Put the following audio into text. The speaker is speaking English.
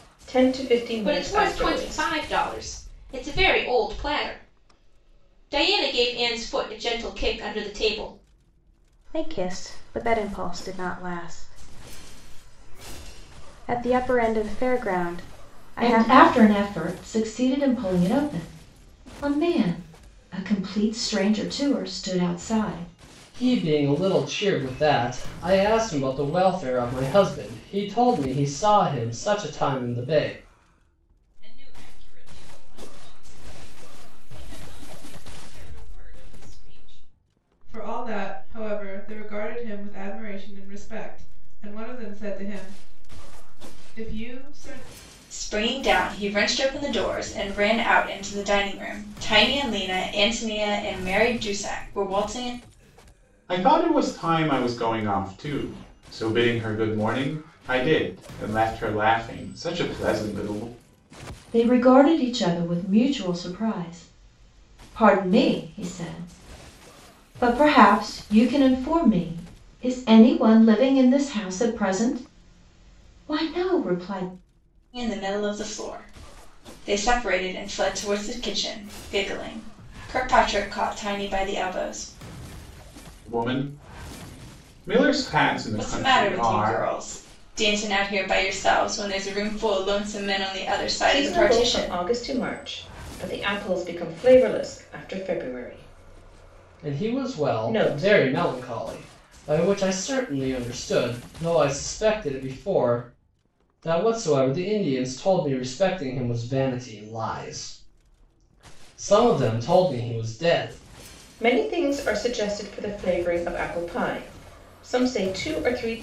10 to 15 minutes afterwards. But it's worth $25. It's a very old platter. Diana gave Anne's foot a gentle kick under the table. They kissed, but that impulse did not last. At the upper end of the fairground, after an effort, succeeded in pulling it open. A man, a complete stranger to her, stood outside. He being a little cheered with that, I asked him about the welfare of my husband. He told me he saw him such a time in the bay. For all that, however, they regarded him with admiration and respect, and one of them said to him, "If you, sir..." Springing down, he wrenched open the doors and ran out into the dining room. Tiny and Lena, Antonia, and Mary Dusak were waltzing in. I thought it was time I was going off too, so bidding her good morning, I did, and left her laughing, such a pleasant little... They regarded each other with mutual surprise. "Pardon me," he said, "but perhaps you can inform me, is anyone living in this house at present?" "Why, no," replied in the middle of the floor. They separated and fled towards the kitchen, giggling. Kirkpatrick caught Tiny by the elbows. "Woman, Miller's cats in the country are..." "What's the matter with you girls? Dancing out here by yourselves when there's a room full of lonesome men on the other side of the partition." "From August to March, but the apples become flavorless after February." And he was, well, very melancholy, by which I certainly understood, though I suspected it before, that whatsoever the Indians told me respecting him was vanity and lies. Some of them told me he was dead. Many things are suggested for the flavoring of apple pie. Some say 2 or 3